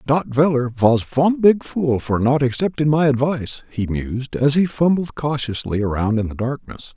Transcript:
"Dot Veller was one big fool for not accepting my advice," he mused as he fumbled cautiously around in the darkness.